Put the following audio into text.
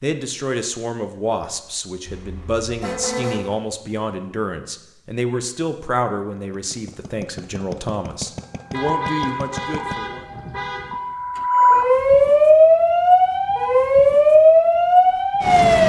They had destroyed a swarm of wasps which had been buzzing and stinging almost beyond endurance, and they were still prouder when they received the thanks of General Thomas. "It won't do you much good for one."